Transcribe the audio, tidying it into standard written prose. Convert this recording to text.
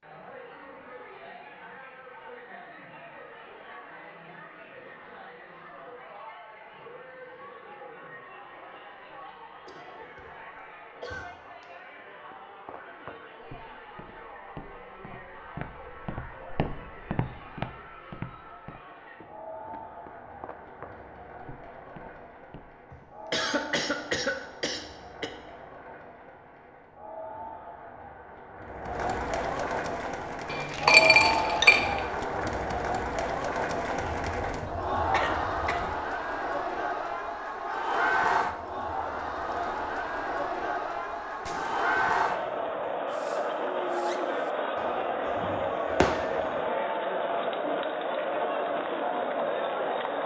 (no speech)